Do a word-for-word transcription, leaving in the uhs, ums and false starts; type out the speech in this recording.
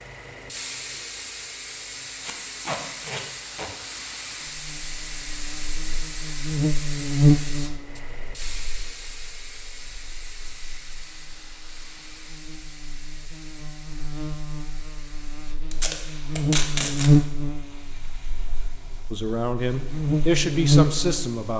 Around him, there should be some system about